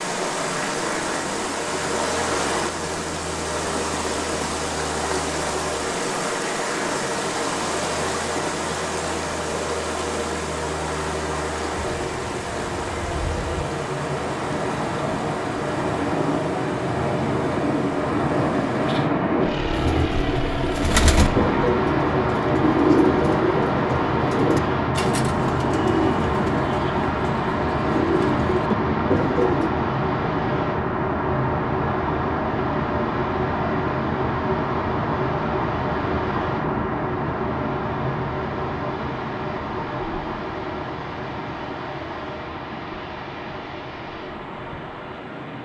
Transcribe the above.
(no speech)